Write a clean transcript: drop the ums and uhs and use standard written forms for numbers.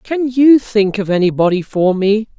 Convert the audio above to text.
Can you think of anybody for me?